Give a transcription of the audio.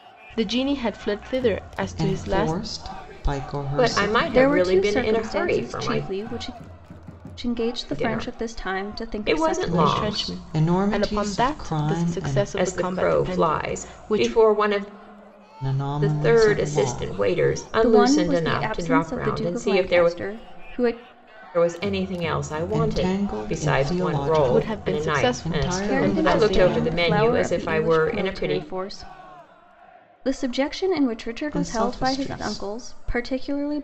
The genie had fled thither as to his last... But I might have really been in a hurry for chiefly, which engaged the French at this time to think of second entrenchment. And upon that, the success of the combat depended, flies, before one of the third assistant waiters unloosened enough to drop around and see if there was anything else I wanted besides one roll and a knife and a spoon. I looked over the menu as if I were in a pretty force. The subjection in which Richard was held by his uncles, particularly